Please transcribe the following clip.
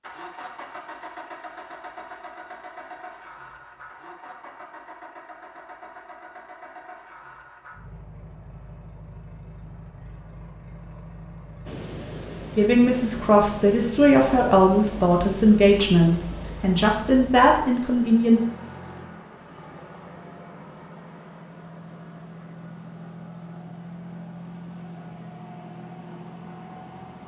Giving Mrs. Croft the history of her eldest daughter's engagement, and just in that inconvenient